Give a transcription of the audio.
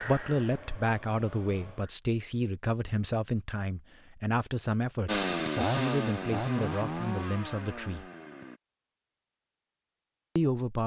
Butler leapt back out of the way, but Stacy recovered himself in time, and after some effort succeeded in placing the rock on the limbs of the tree.